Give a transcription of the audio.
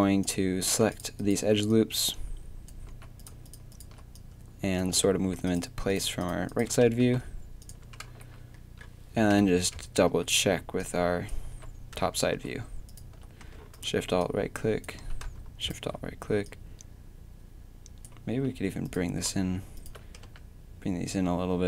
going to select these edge loops and sort of move them into place from our right side view, and then just double check with our top side view. Shift Alt right click, Shift Alt right click. Maybe we could even bring these in a little bit.